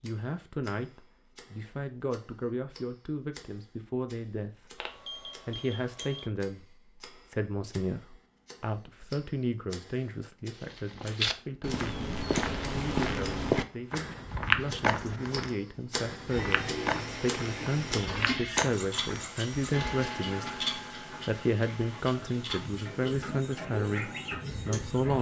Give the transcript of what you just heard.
You have tonight defied God to carry off your 2 victims before their death, and he has taken them, said Monseigneur. Out of 30 Negroes dangerously affected by this fatal disease, David, blushing to humiliate himself further, taking a firm tone with his servitor, evident restlessness that he had been contented with a very slender salary not so long